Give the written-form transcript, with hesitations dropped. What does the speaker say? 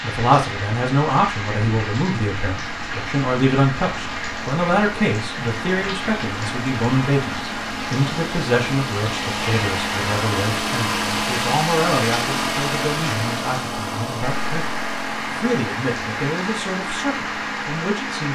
The philosopher then has no option whether he will remove the apparent contradiction or leave it untouched, for in the latter case, the theory respecting this would be bona vacuous, into the possession of which the favorist would have a right to enter. All morality after the belief is occupied freely admits that there is a sort of circle in which it seems